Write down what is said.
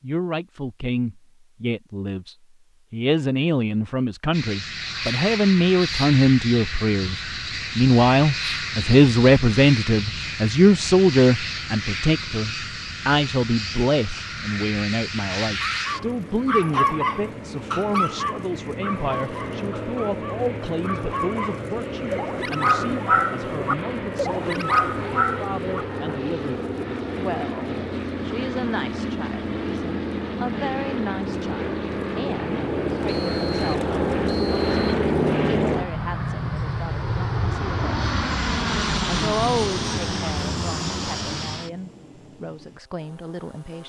Your rightful king yet lives. He is an alien from his country, but heaven may return him to your prayers. Meanwhile, as his representative, as your soldier and protector, I shall be blessed in wearing out my life. Still bleeding with the effects of former struggles for empire, she would throw off all claims but those of virtue, and receive as her anointed sovereign her father and deliverer. Well, she is a nice child, Lisa. A very nice child. And, despite herself, very handsome little daughter not concealed. I shall always take care of Ron, Captain Marion, Rose exclaimed, a little impatient.